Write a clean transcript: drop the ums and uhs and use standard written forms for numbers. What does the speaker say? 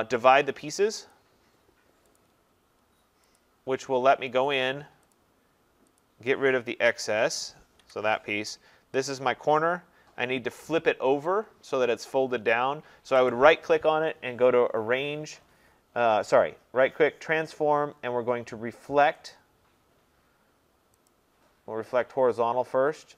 divide the pieces, which will let me go in, get rid of the excess, so that piece. This is my corner. I need to flip it over so that it's folded down. So I would right-click on it and go to Arrange. Right-click, Transform, and we're going to Reflect. We'll reflect horizontal first.